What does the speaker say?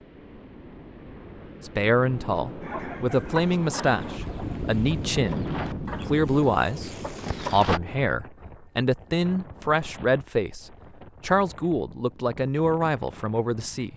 Spare and tall, with a flaming mustache, a neat chin, clear blue eyes, auburn hair, and a thin, fresh red face, Charles Gould looked like a new arrival from over the sea.